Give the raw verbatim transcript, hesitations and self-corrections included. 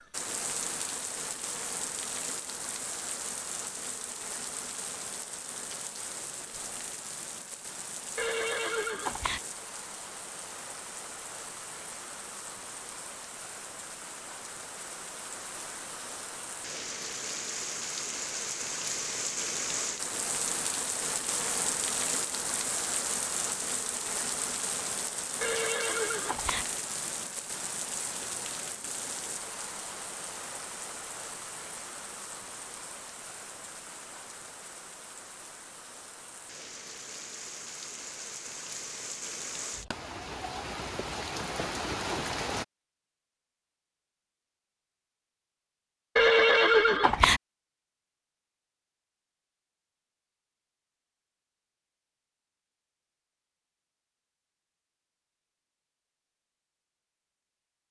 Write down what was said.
(no speech)